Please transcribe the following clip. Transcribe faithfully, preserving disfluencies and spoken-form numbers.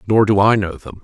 nor do I know them.